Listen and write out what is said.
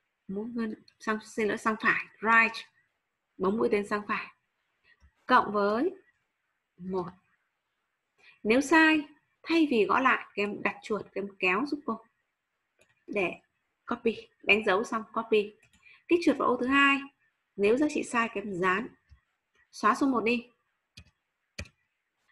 Mũi tên sang phải, right. Bấm mũi tên sang phải. Cộng với 1. Nếu sai, thay vì gõ lại, các em đặt chuột, các em kéo giúp cô. Để copy, đánh dấu xong copy. Kích chuột vào ô thứ hai. Nếu giá trị sai, các em dán. Xóa số 1 đi.